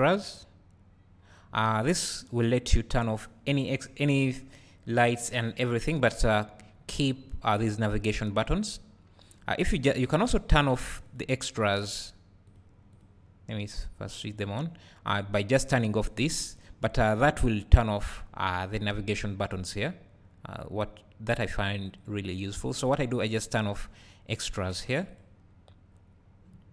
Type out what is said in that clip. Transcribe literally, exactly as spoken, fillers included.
Uh, this will let you turn off any ex any lights and everything, but uh, keep uh, these navigation buttons. Uh, if you you can also turn off the extras. Let me first switch them on uh, by just turning off this, but uh, that will turn off uh, the navigation buttons here. Uh, what that I find really useful. So what I do, I just turn off extras here.